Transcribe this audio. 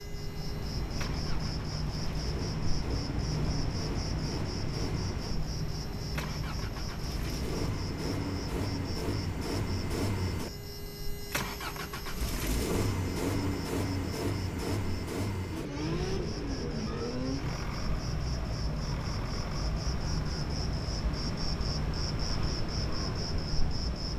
(no speech)